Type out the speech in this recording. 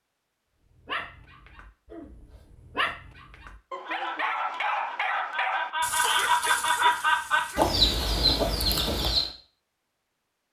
(no speech)